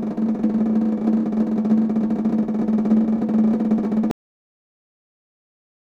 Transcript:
(no speech)